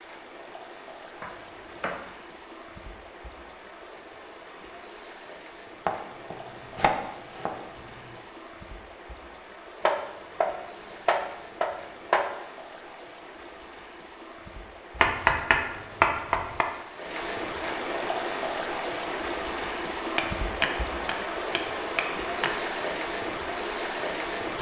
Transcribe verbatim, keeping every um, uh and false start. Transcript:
(no speech)